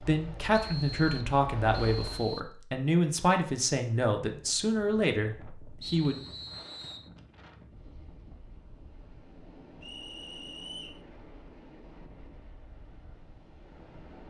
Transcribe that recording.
Then Catherine had heard him talking that way before, and knew in spite of his saying no that sooner or later he would...